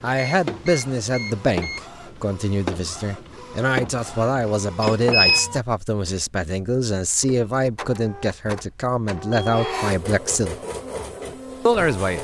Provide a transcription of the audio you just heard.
I had business at the bank, continued the visitor, and I thought while I was about it I'd step up to Mrs. Pettingill's and see if I couldn't get her to come and let out my black silk. Dollars way.